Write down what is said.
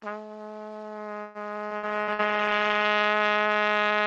(no speech)